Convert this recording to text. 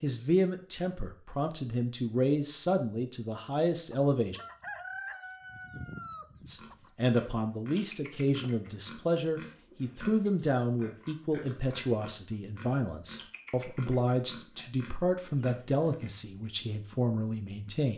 His vehement temper prompted him to raise suddenly to the highest elevation, and upon the least occasion of displeasure he threw them down with equal impetuosity and violence, obliged to depart from that delicacy which he had formerly maintained.